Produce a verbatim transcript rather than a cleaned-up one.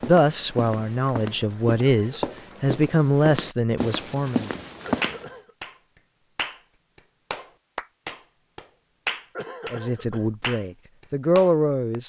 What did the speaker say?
Thus, while our knowledge of what is has become less than it was formerly, as if it would break, the girl arose